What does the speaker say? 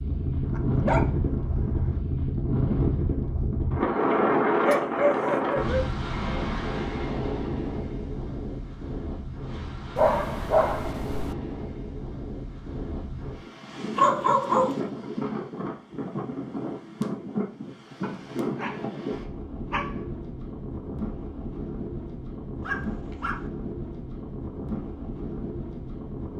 (no speech)